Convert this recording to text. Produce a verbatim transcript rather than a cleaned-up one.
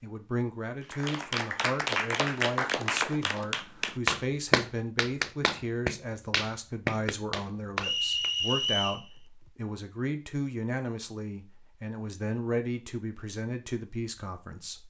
It would bring gratitude from the heart of every wife and sweetheart whose face has been bathed with tears as the last goodbyes were on their lips. Worked out, it was agreed to unanimously, and it was then ready to be presented to the Peace Conference.